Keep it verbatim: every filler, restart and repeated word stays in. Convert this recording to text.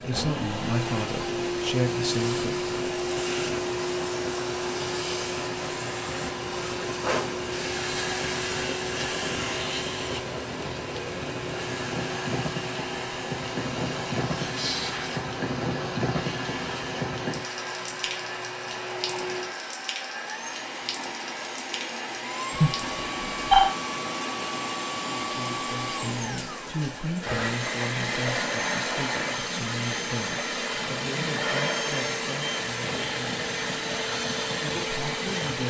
Recently, my father shared the same thought. He tends to know two or three things while he does get frustrated with so many things that he ends up right by the front of the line. Is it possible you get